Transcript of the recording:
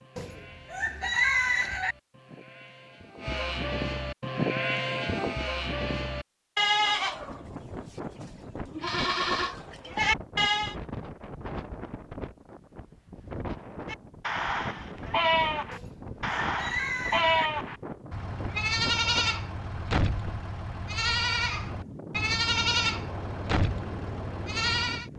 (no speech)